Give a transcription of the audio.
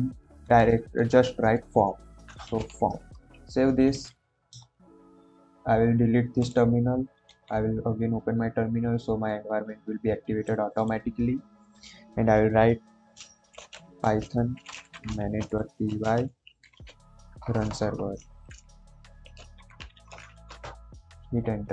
just write form. So form, save this. I will delete this terminal. I will again open my terminal, so my environment will be activated automatically, and I will write python manage.py run server, hit enter.